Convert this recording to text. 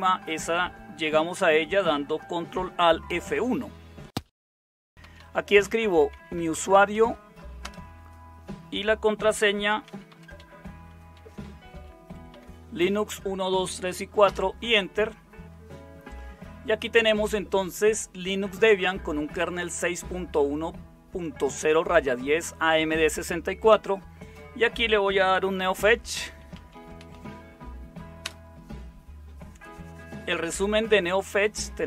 Llegamos a ella dando control al F1. Aquí escribo mi usuario y la contraseña Linux 1, 2, 3 y 4 y Enter. Y aquí tenemos entonces Linux Debian con un kernel 6.1.0/10 AMD64. Y aquí le voy a dar un NeoFetch. El resumen de NeoFetch